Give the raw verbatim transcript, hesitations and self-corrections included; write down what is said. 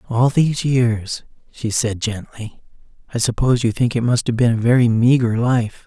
"All these years," she said gently. "I suppose you think it must have been a very meager life."